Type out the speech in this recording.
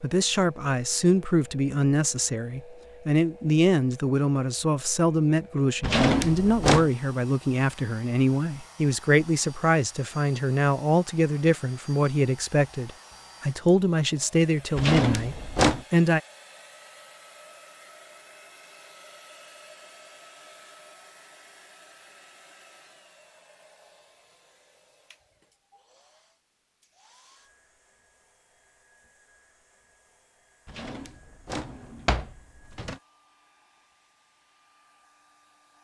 But this sharp eye soon proved to be unnecessary, and in the end the widow Morozov seldom met Grushenka and did not worry her by looking after her in any way. He was greatly surprised to find her now altogether different from what he had expected. I told him I should stay there till midnight, and